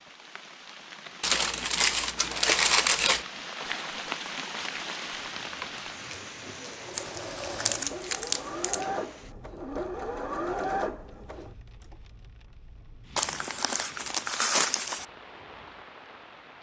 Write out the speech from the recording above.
(no speech)